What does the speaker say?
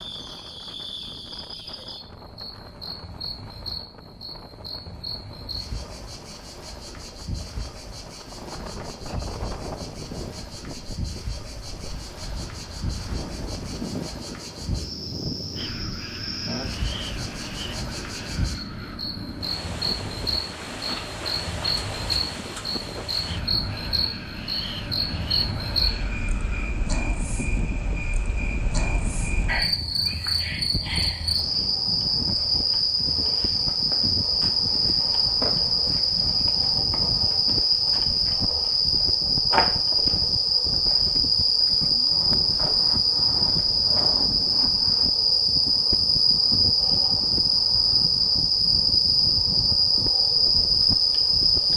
(no speech)